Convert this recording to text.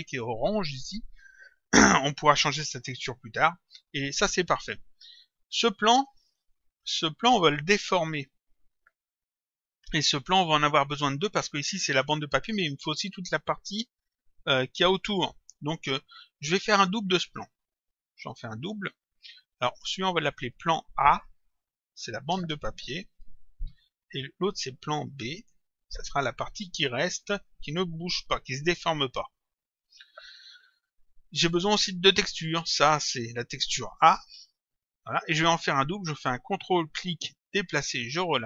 qui est orange ici. On pourra changer sa texture plus tard. Et ça, c'est parfait. Ce plan, on va le déformer. Et ce plan, on va en avoir besoin de deux parce que ici, c'est la bande de papier, mais il me faut aussi toute la partie qu'il y a autour. Donc, je vais faire un double de ce plan. J'en fais un double. Alors, celui-là, on va l'appeler plan A. C'est la bande de papier. Et l'autre, c'est plan B. Ça sera la partie qui reste, qui ne bouge pas, qui ne se déforme pas. J'ai besoin aussi de deux textures. Ça, c'est la texture A. Voilà. Et je vais en faire un double. Je fais un CTRL-clic, déplacer, je relâche.